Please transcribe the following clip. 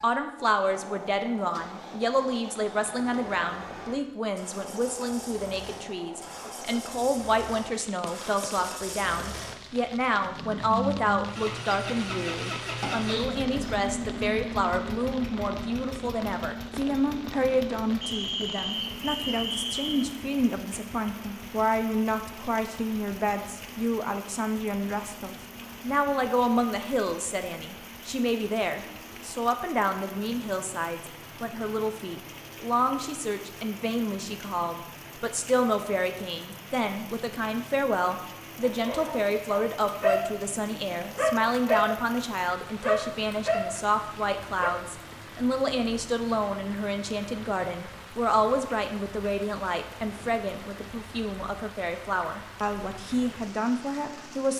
Autumn flowers were dead and gone, yellow leaves lay rustling on the ground, bleak winds went whistling through the naked trees, and cold white winter snow fell softly down. Yet now, when all without looked dark and dreary, on little Annie's breast the fairy flower bloomed more beautiful than ever. Cinema hurried on too with them, not without a strange feeling of disappointment. Why are you not quietly in your beds, you Alexandrian rascals? Now will I go among the hills, said Annie. She may be there. So up and down the green hillsides went her little feet. Long she searched and vainly she called, but still no fairy came. Then, with a kind farewell, the gentle fairy floated upward through the sunny air, smiling down upon the child until she vanished in the soft white clouds. And little Annie stood alone in her enchanted garden, where all was brightened with the radiant light and fragrant with the perfume of her fairy flower. What he had done for her, he was